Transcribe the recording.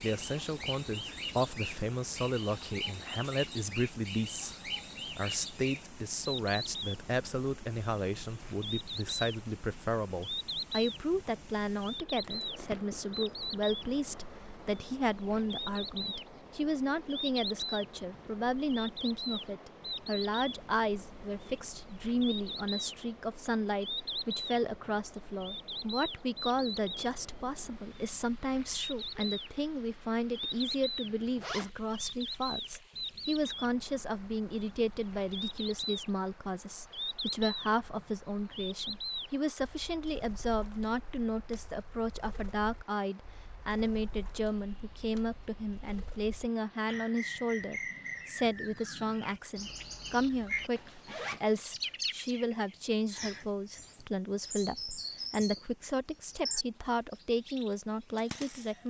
The essential content of the famous soliloquy in Hamlet is briefly this: our state is so wretched that absolute annihilation would be decidedly preferable. "I approve that plan altogether," said Mr. Brooke, well pleased that he had won the argument. She was not looking at the sculpture, probably not thinking of it. Her large eyes were fixed dreamily on a streak of sunlight which fell across the floor. "What we call the just possible is sometimes true, and the thing we find it easier to believe is grossly false." He was conscious of being irritated by ridiculously small causes, which were half of his own creation. He was sufficiently absorbed not to notice the approach of a dark-eyed, animated German who came up to him and, placing a hand on his shoulder, said with a strong accent, "Come here, quick, else she will have changed her pose." Scotland was filled up, and the quixotic step he thought of taking was not likely to recommend